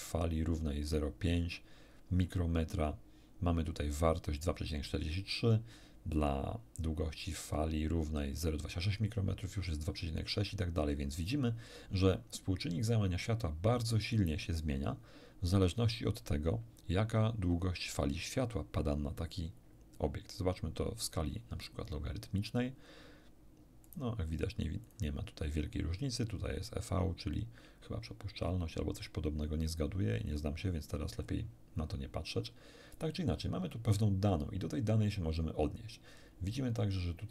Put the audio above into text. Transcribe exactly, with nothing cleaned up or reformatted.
fali równej zero przecinek pięć mikrometra. Mamy tutaj wartość dwa przecinek czterdzieści trzy, dla długości fali równej zero przecinek dwadzieścia sześć mikrometrów już jest dwa przecinek sześć i tak dalej, więc widzimy, że współczynnik załamania światła bardzo silnie się zmienia w zależności od tego, jaka długość fali światła pada na taki obiekt. Zobaczmy to w skali na przykład logarytmicznej. No, jak widać, nie, nie ma tutaj wielkiej różnicy. Tutaj jest E V, czyli chyba przepuszczalność albo coś podobnego, nie zgaduję i nie znam się, więc teraz lepiej na to nie patrzeć. Tak czy inaczej, mamy tu pewną daną i do tej danej się możemy odnieść. Widzimy także, że tutaj